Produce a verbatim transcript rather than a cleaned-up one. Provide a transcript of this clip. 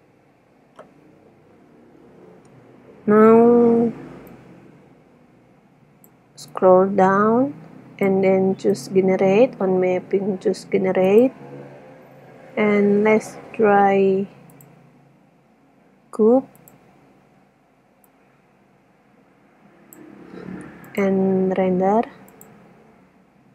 Now scroll down and then choose generate. On mapping, choose generate, and let's try cube, and render.